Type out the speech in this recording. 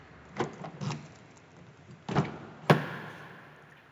(no speech)